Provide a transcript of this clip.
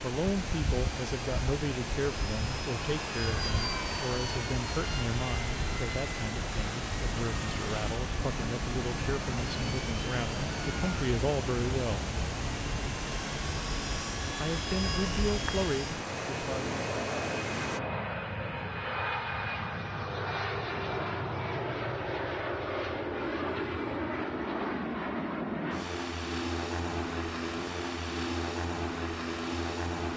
for lone people as have got nobody to care for them or take care of them, or as have been hurt in their mind, or that kind of thing," observed Mr. Rattles, plucking up a little cheerfulness and looking around, "the country is all very well." "I have been a good deal flurried," replied